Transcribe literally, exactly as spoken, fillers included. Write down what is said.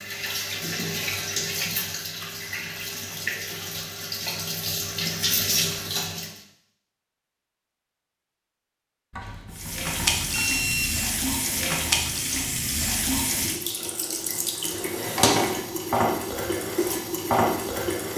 (no speech)